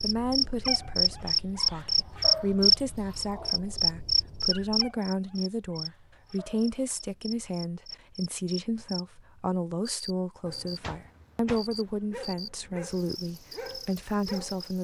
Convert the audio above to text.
The man put his purse back in his pocket, removed his knapsack from his back, put it on the ground near the door, retained his stick in his hand, and seated himself on a low stool close to the fire. He climbed over the wooden fence resolutely, and found himself in the